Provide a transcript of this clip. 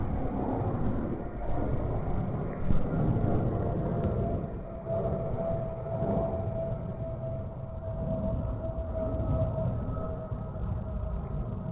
(no speech)